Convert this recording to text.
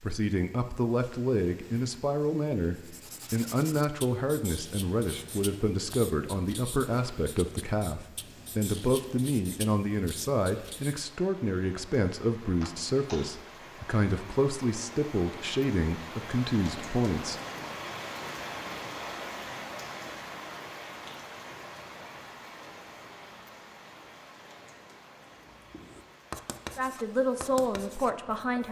Proceeding up the left leg in a spiral manner, an unnatural hardness and reddish would have been discovered on the upper aspect of the calf, and above the knee and on the inner side, an extraordinary expanse of bruised surface, a kind of closely stippled shading of contused points. Drafted little soul in the court behind her.